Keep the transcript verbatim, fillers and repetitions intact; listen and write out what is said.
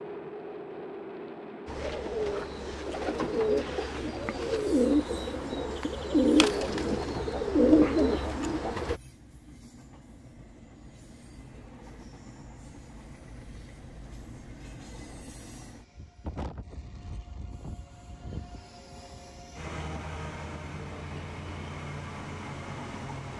(no speech)